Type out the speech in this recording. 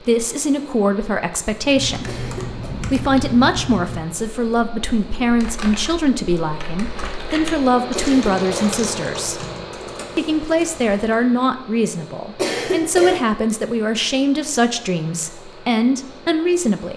This is in accord with our expectation. We find it much more offensive for love between parents and children to be lacking than for love between brothers and sisters, taking place there that are not reasonable. And so it happens that we are ashamed of such dreams, and unreasonably.